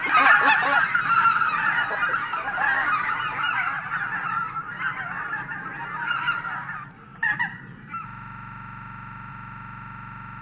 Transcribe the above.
(no speech)